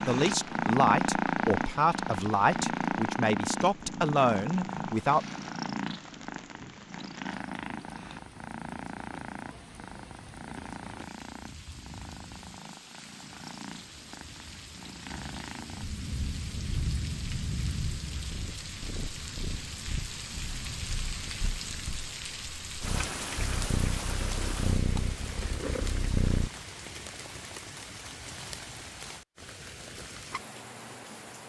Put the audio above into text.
The least light or part of light which may be stopped alone without